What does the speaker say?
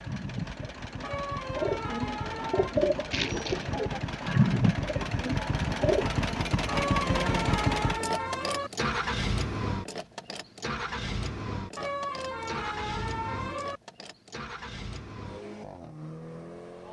(no speech)